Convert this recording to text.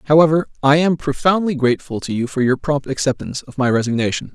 However, I am profoundly grateful to you for your prompt acceptance of my resignation.